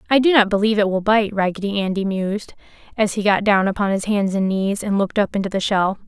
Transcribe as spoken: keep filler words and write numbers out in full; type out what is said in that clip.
"I do not believe it will bite," Raggedy Andy mused, as he got down upon his hands and knees and looked up into the shell.